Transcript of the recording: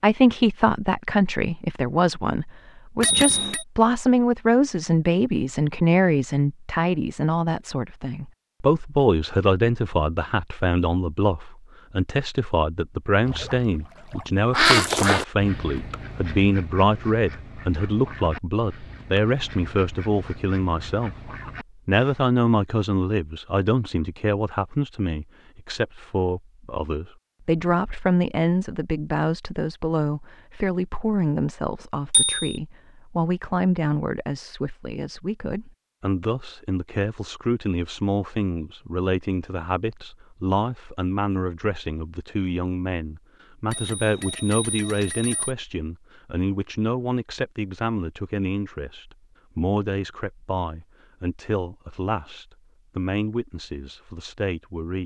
I think he thought that country, if there was one, was just blossoming with roses and babies and canaries and tidies and all that sort of thing. Both boys had identified the hat found on the bluff and testified that the brown stain, which now appeared somewhat faintly, had been a bright red and had looked like blood. They arrested me first of all for killing myself. Now that I know my cousin lives, I don't seem to care what happens to me, except for others. They dropped from the ends of the big boughs to those below, fairly pouring themselves off the tree, while we climbed downward as swiftly as we could. And thus, in the careful scrutiny of small things relating to the habits, life, and manner of dressing of the two young men, matters about which nobody raised any question, and in which no one except the examiner took any interest, more days crept by, until, at last, the main witnesses for the state were reached.